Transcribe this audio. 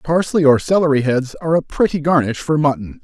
Parsley or celery heads are a pretty garnish for mutton.